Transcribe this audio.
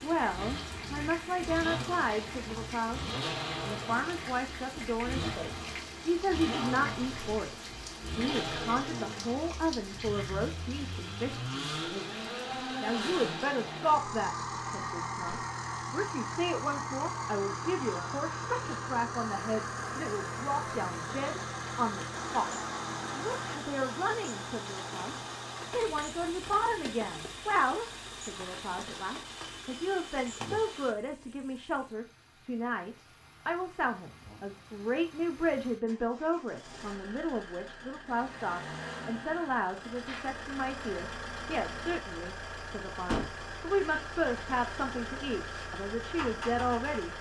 Well, I must lie down outside, said Little Cloud. And the farmer's wife shut the door in his face. He says he did not eat porridge. He had conjured the whole oven full of roast meat and fish and meat. Now you had better stop that, said Big Tom. For if you say it once more, I will give you a horse such a crack on the head that it will drop down dead on the spot. Look how they are running, said Little Cloud. They want to go to the bottom again. Well, said Little Cloud at last, if you have been so good as to give me shelter tonight, I will sell him. A great new bridge had been built over it, from the middle of which Little Cloud stopped and said aloud so that the sexton might hear, Yes, certainly, said the farmer, but we must first have something to eat, although the tree is dead already,